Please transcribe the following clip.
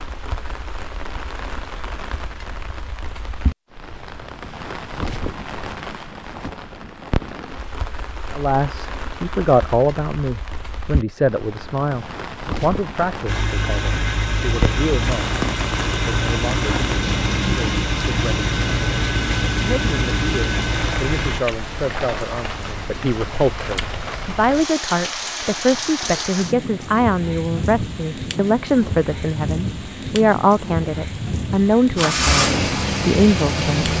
Alas, he forgot all about me. Wendy said that with a smile. Want of practice, they called it. It would have really helped. But no longer stood ready. He wasn't in the field, but Mrs. Darling stretched out her arms to him, but he repulsed her. Violet Goodhart, the first inspector who gets his eye on me will arrest me. Elections for this in heaven. We are all candidates, unknown to ourselves, the angels say.